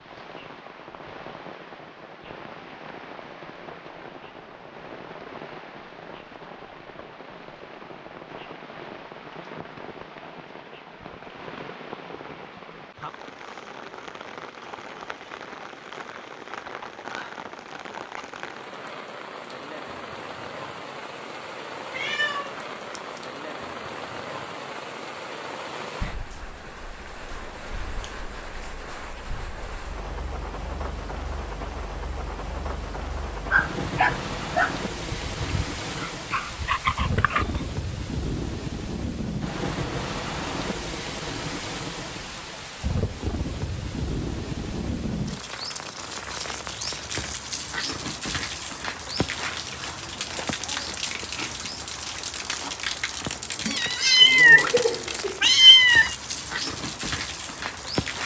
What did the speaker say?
(no speech)